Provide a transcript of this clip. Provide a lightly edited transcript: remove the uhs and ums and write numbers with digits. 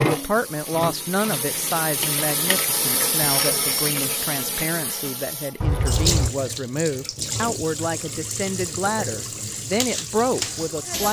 The apartment lost none of its size and magnificence now that the greenish transparency that had intervened was removed, outward like a distended bladder. Then it broke with a slight